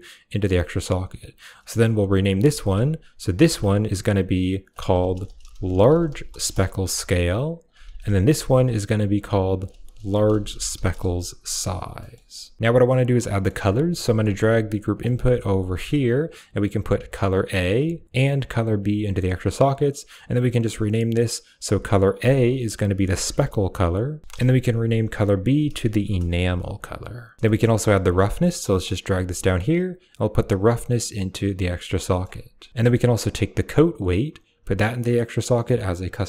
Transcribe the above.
into the extra socket. So then we'll rename this one. So this one is going to be called large speckle scale, and then this one is going to be called large speckles size. Now what I want to do is add the colors. So I'm going to drag the group input over here, and we can put color A and color B into the extra sockets, and then we can just rename this. So color A is going to be the speckle color, and then we can rename color B to the enamel color. Then we can also add the roughness. So let's just drag this down here. I'll put the roughness into the extra socket. And then we can also take the coat weight, put that in the extra socket as a custom